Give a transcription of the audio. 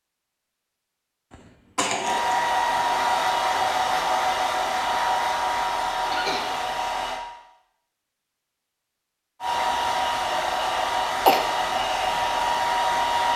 (no speech)